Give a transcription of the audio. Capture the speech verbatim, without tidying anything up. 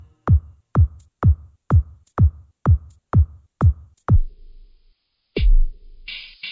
(no speech)